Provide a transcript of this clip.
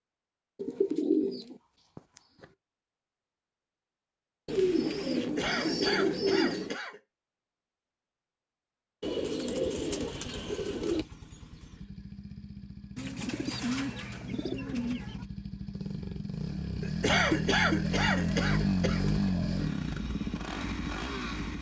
(no speech)